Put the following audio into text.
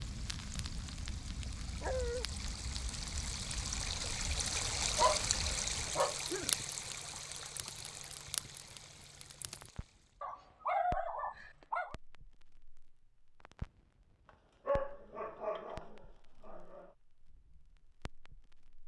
(no speech)